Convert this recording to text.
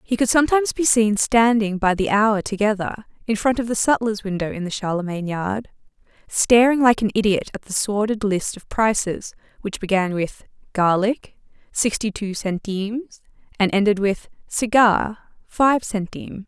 He could sometimes be seen standing by the hour together in front of the sutler's window in the Charlemagne yard, staring like an idiot at the sordid list of prices which began with garlic, 62 centimes, and ended with cigar, 5 centimes.